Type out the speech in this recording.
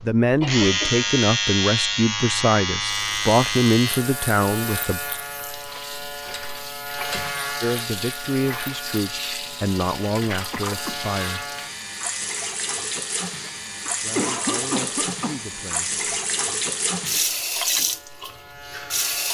The men who had taken up and rescued Brasidas brought him into the town with the of the victory of his troops, and not long after expired.